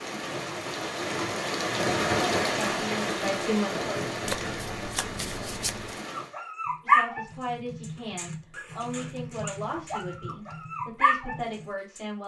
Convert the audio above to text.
Yourself as quiet as you can. Only think what a loss you would be. But these pathetic words stand well